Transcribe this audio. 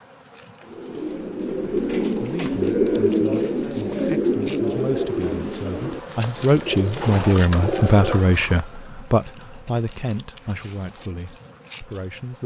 Believe me, Percival, your Excellency's most obedient servant. I have wrote you, my dear Emma, about Horatia, but by the Kent I shall write fully. Operations.